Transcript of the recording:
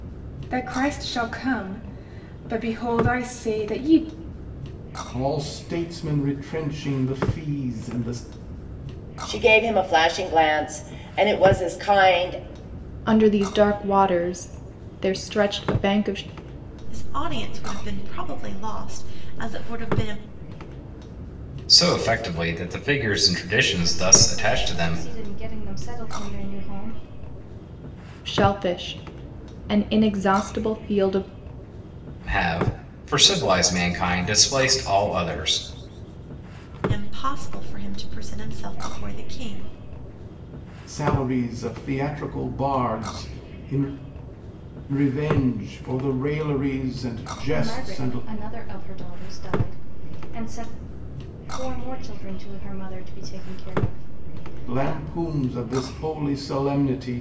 that Christ shall come. But behold, I say that ye... All statesmen retrenching the fees and the... She gave him a flashing glance, and it was as kind. Under these dark waters, there stretched a bank of... This audience would have been probably lost, as it would have been... So effectively that the figures and traditions thus attached to them... in getting them settled in their new home. Shellfish, an inexhaustible field of... have, for civilized mankind, displaced all others. Impossible for him to present himself before the king. Salaries of theatrical bards in revenge for the railleries and jests and... Another of her daughters died, and sent 4 more children to her mother to be taken care of. Lampoons of this holy solemnity